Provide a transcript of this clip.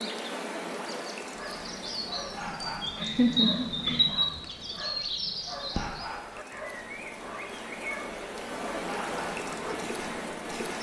(no speech)